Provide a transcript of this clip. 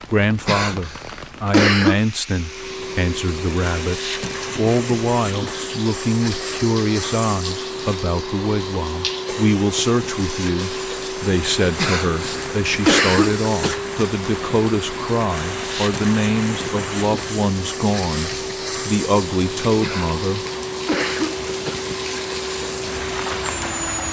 "Grandfather, I am Manstin," answered the rabbit, all the while looking with curious eyes about the wigwam. "We will search with you," they said to her as she started off, for the Dakota's cry are the names of loved ones gone. The ugly toad mother.